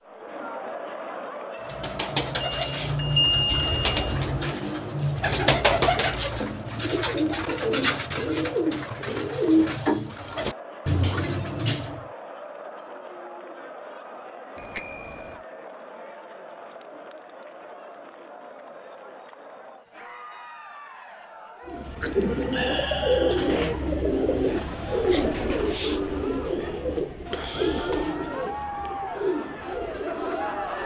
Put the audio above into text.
(no speech)